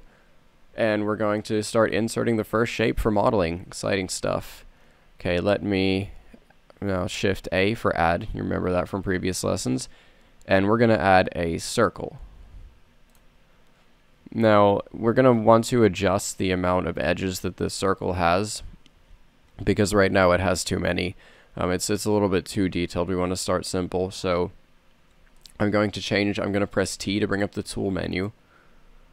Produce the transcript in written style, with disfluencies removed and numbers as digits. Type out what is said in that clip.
And we're going to start inserting the first shape for modeling. Exciting stuff. Okay, let me now Shift A for add. You remember that from previous lessons. And we're going to add a circle. Now, we're going to want to adjust the amount of edges that this circle has, because right now it has too many. It's a little bit too detailed. We want to start simple. So I'm going to press T to bring up the tool menu.